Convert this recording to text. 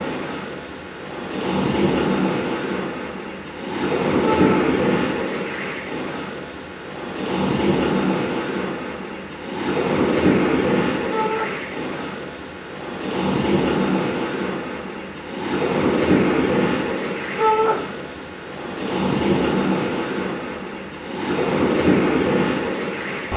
(no speech)